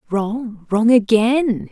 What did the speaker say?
Wrong again.